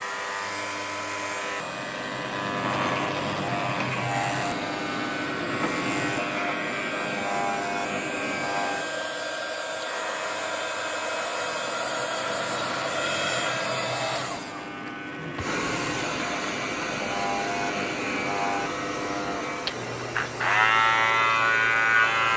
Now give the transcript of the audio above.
(no speech)